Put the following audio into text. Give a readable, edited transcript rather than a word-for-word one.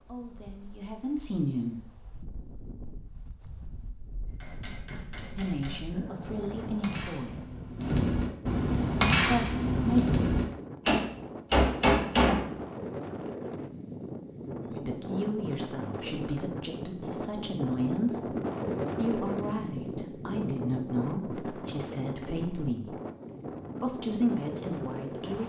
Oh, then you haven't seen him. A nation of relief in his voice. But maybe that you yourself should be subjected to such annoyance? You are right. I did not know, she said faintly. Of choosing beds and white irritated